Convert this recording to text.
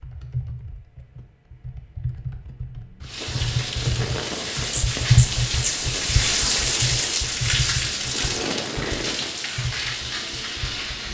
(no speech)